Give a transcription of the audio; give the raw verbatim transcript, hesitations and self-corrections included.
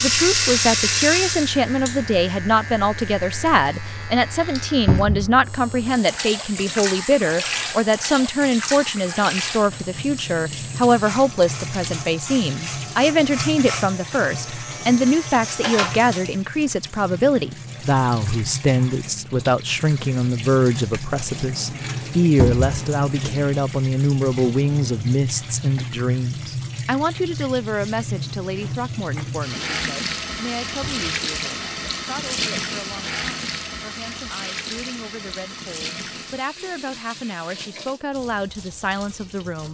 The truth was that the curious enchantment of the day had not been altogether sad, and at seventeen one does not comprehend that fate can be wholly bitter, or that some turn in fortune is not in store for the future, however hopeless the present may seem. I have entertained it from the first, and the new facts that you have gathered increase its probability. Thou who standest without shrinking on the verge of a precipice, fear lest thou be carried up on the innumerable wings of mists and dreams. I want you to deliver a message to Lady Throckmorton for me, she said. May I trouble you, Theodore? Thought over it for a long time, her handsome eyes brooding over the red coals, but after about half an hour she spoke out aloud to the silence of the room.